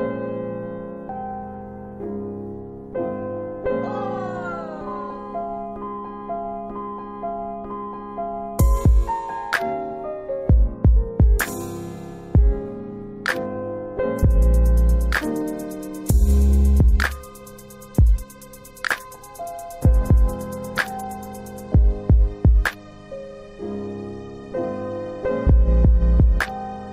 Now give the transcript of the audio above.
(no speech)